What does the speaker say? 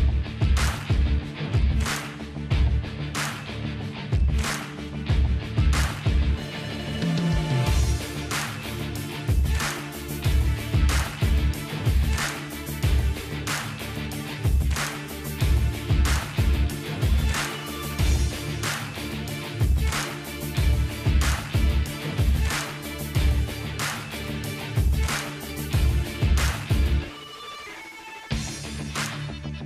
(no speech)